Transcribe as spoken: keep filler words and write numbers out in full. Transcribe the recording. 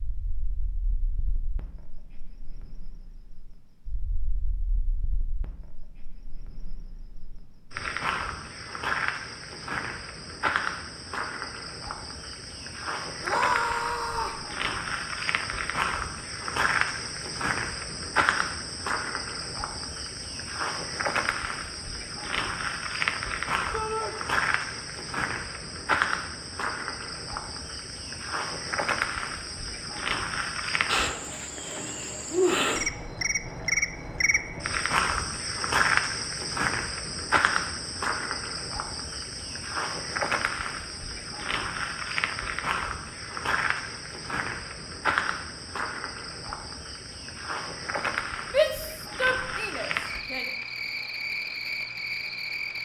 (no speech)